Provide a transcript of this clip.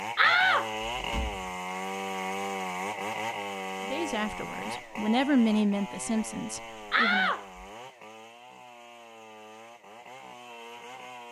Days afterwards, whenever Minnie meant The Simpsons, even